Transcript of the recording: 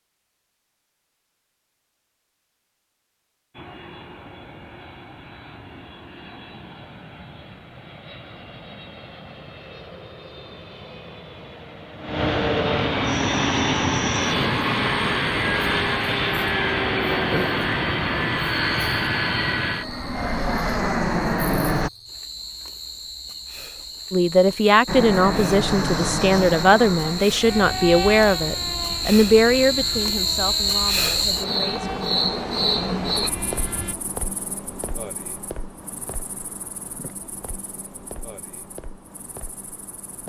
That if he acted in opposition to the standard of other men, they should not be aware of it, and the barrier between himself and Romulus had been raised.